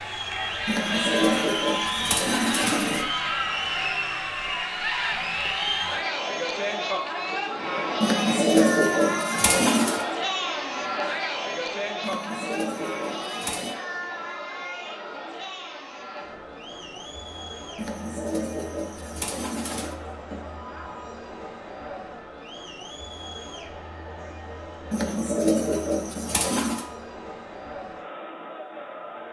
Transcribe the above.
(no speech)